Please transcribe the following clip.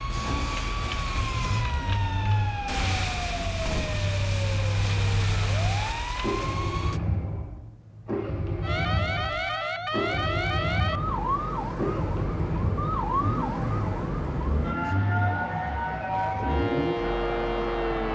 (no speech)